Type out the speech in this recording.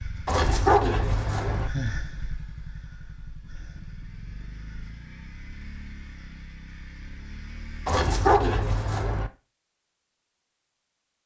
(no speech)